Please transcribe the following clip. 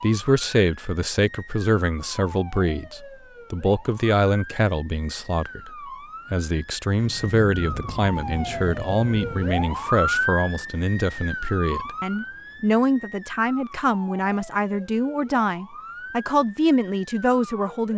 These were saved for the sake of preserving the several breeds, the bulk of the island cattle being slaughtered, as the extreme severity of the climate ensured all meat remaining fresh for almost an indefinite period. And, knowing that the time had come when I must either do or die, I called vehemently to those who were holding